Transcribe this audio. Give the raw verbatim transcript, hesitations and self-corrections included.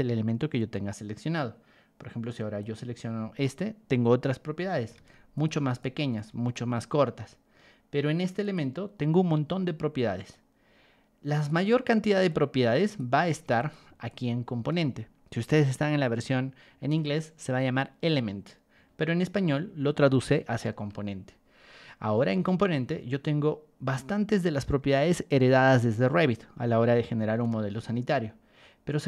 el elemento que yo tenga seleccionado. Por ejemplo, si ahora yo selecciono este, tengo otras propiedades, mucho más pequeñas, mucho más cortas. Pero en este elemento tengo un montón de propiedades. La mayor cantidad de propiedades va a estar aquí en componente. Si ustedes están en la versión en inglés, se va a llamar element, pero en español lo traduce hacia componente. Ahora en componente yo tengo bastantes de las propiedades heredadas desde Revit a la hora de generar un modelo sanitario. Pero